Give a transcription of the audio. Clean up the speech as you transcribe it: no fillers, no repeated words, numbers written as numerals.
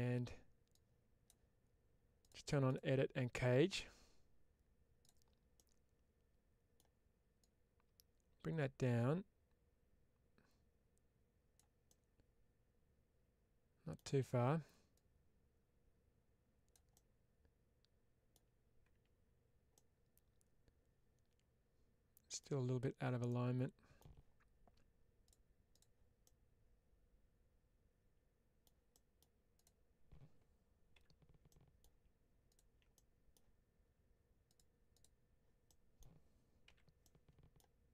And just turn on edit and cage. Bring that down. Not too far. Still a little bit out of alignment.